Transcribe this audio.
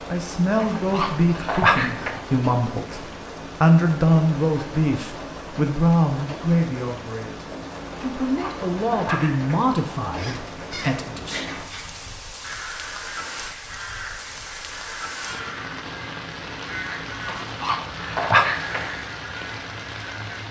I smell roast beef cooking, he mumbled. Underdone roast beef, with brown gravy over it. To permit a law to be modified, edition.